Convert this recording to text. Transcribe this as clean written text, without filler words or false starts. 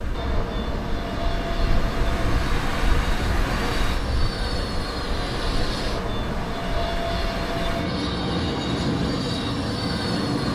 (no speech)